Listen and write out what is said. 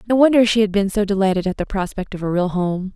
No wonder she had been so delighted at the prospect of a real home.